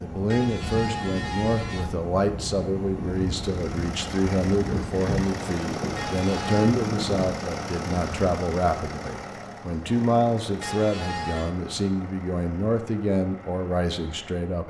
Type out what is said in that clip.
The balloon at first went north with a light southerly breeze till it reached 300 or 400 feet. Then it turned to the south but did not travel rapidly. When 2 miles of thread had gone, it seemed to be going north again or rising straight up.